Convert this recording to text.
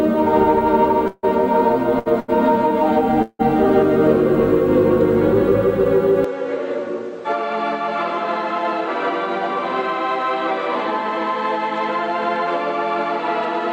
(no speech)